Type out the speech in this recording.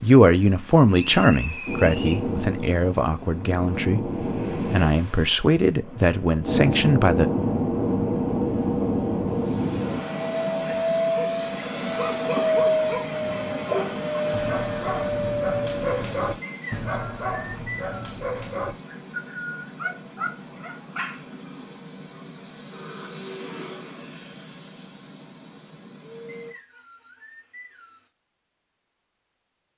"You are uniformly charming," cried he, with an air of awkward gallantry, "and I am persuaded that when sanctioned by the—"